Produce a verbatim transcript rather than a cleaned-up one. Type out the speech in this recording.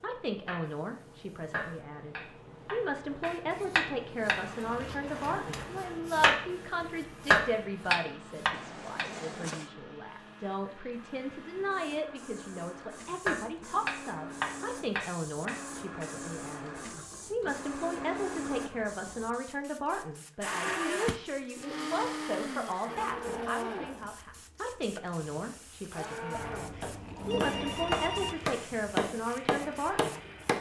I think, Eleanor, she presently added, we must employ Edward to take care of us in our return to Barton. My love, you contradict everybody, said Miss Wise with her usual laugh. Don't pretend to deny it, because you know it's what everybody talks of. I think, Eleanor, she presently added, we must employ Edward to take care of us in our return to Barton. But I can assure you it was so for all that, and I will tell you how it happened. I think, Eleanor, she presently added, we must employ Edward to take care of us in our return to Barton.